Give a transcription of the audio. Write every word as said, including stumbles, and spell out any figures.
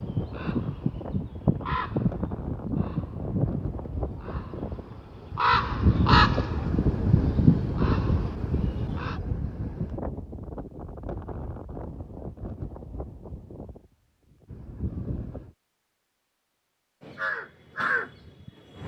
(no speech)